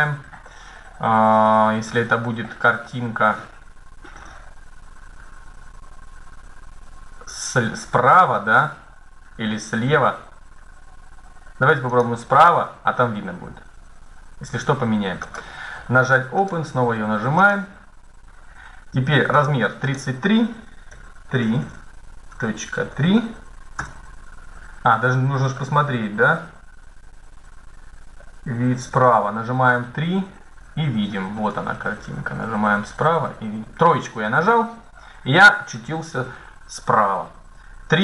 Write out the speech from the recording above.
Если это будет картинка справа, да, или слева. Давайте попробуем справа, а там видно будет. Если что, поменяем. Нажать Open, снова ее нажимаем. Теперь размер 33, 3.3. Даже нужно же посмотреть, да? Вид справа. Нажимаем 3 и видим. Вот она картинка. Нажимаем справа и видим. Троечку я нажал, и я очутился справа.